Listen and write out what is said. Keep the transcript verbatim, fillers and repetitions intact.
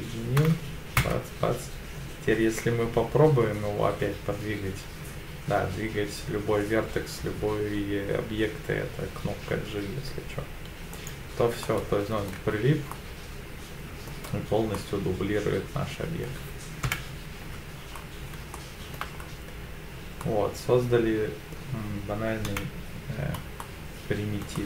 Соединил. Бац, бац. Теперь если мы попробуем его опять подвигать, да, двигать любой вертекс, любой объект, это кнопка G, если что, то все, то есть он прилип и полностью дублирует наш объект. Вот, создали банальный э, примитив.